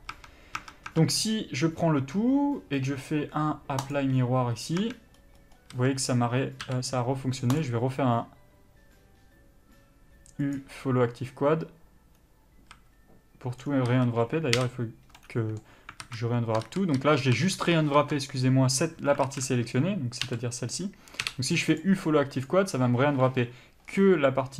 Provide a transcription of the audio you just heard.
Donc si je prends le tout et que je fais un apply miroir ici, vous voyez que ça a refonctionné. Je vais refaire un U follow active quad. Pour tout re-unwrapper, d'ailleurs il faut que je re-unwrap tout. Donc là j'ai juste re-unwrappé, excusez-moi, la partie sélectionnée, donc c'est-à-dire celle-ci. Donc si je fais U follow active quad, ça va me re-unwrapper que la partie